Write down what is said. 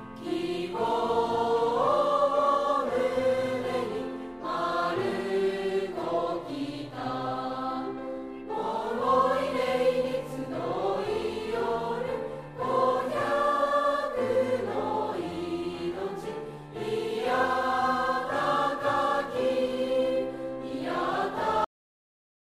(no speech)